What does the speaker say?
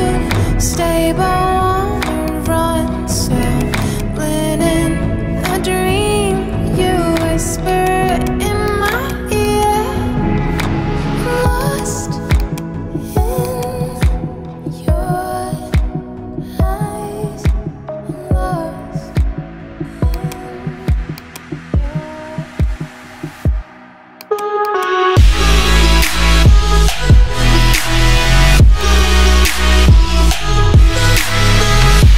(no speech)